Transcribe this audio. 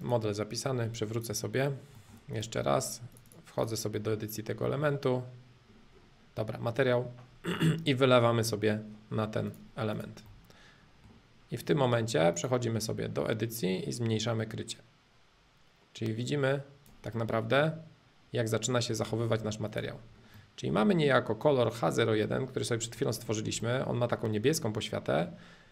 Model zapisany, przywrócę sobie jeszcze raz. Wchodzę sobie do edycji tego elementu. Dobra, materiał i wylewamy sobie na ten element. I w tym momencie przechodzimy sobie do edycji i zmniejszamy krycie. Czyli widzimy tak naprawdę, jak zaczyna się zachowywać nasz materiał. Czyli mamy niejako kolor H01, który sobie przed chwilą stworzyliśmy. On ma taką niebieską poświatę.